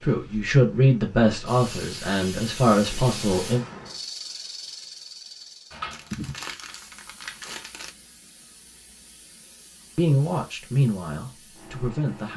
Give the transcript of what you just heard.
True, you should read the best authors, and as far as possible, being watched, meanwhile, to prevent the